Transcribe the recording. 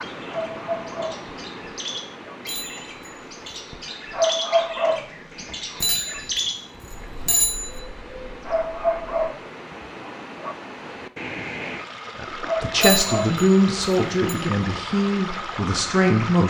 The chest of the doomed soldier began to heave with a strange motion.